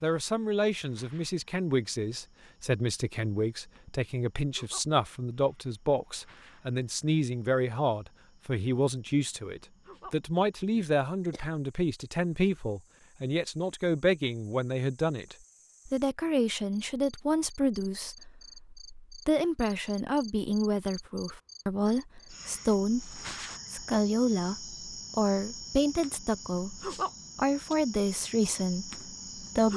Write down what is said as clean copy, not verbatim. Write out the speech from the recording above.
"There are some relations of Mrs. Kenwigs's," said Mr. Kenwigs, taking a pinch of snuff from the doctor's box and then sneezing very hard, for he wasn't used to it, "that might leave their £100 apiece to 10 people, and yet not go begging when they had done it." The decoration should at once produce the impression of being weatherproof. Marble, stone, scagliola, or painted stucco, or for this reason, the